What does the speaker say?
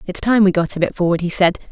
"It's time we got a bit forward," he said.